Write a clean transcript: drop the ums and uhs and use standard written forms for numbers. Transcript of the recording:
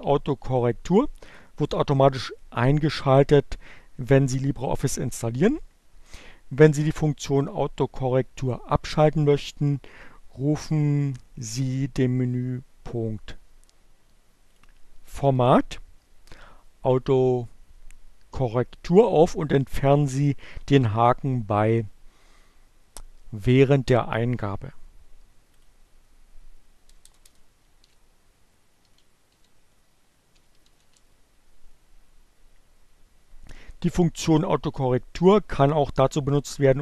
Autokorrektur wird automatisch eingeschaltet, wenn Sie LibreOffice installieren. Wenn Sie die Funktion Autokorrektur abschalten möchten, rufen Sie den Menüpunkt Format, Autokorrektur auf und entfernen Sie den Haken bei während der Eingabe. Die Funktion Autokorrektur kann auch dazu benutzt werden,